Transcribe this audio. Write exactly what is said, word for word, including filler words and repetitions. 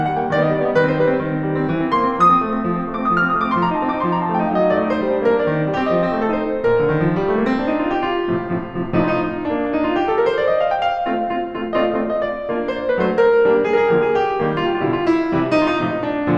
(no speech)